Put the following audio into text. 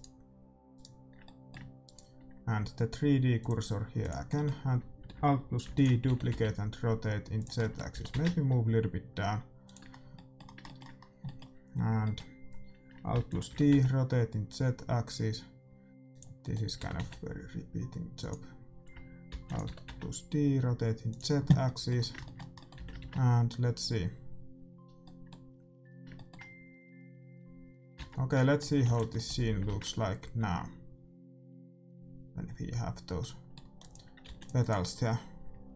And the 3D cursor here again, and Alt plus D, duplicate and rotate in Z-axis. Maybe move a little bit down. And Alt plus D, rotate in Z-axis. This is kind of very repeating job. Alt plus D, rotate in Z-axis. And let's see. Okay, let's see how this scene looks like now. And if we have those petals there.